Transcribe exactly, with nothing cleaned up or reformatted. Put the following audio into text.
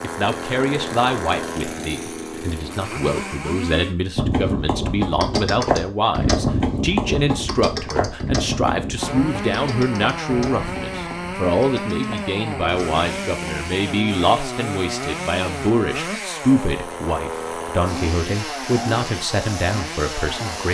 if thou carriest thy wife with thee, and it is not well for those that administer governments to be long without their wives, teach and instruct her, and strive to smooth down her natural roughness. For all that may be gained by a wise governor may be lost and wasted by a boorish, stupid wife. Don Quixote would not have set him down for a person of great